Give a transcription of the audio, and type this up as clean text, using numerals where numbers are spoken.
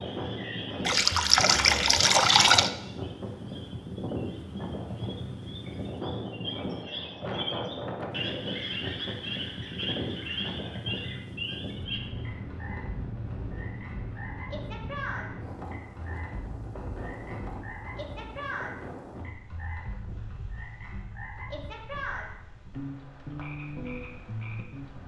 (no speech)